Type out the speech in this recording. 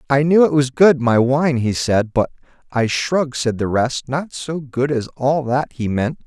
"I knew it was good, my wine," he said, but I shrugged, said the rest. Not so good as all that, he meant.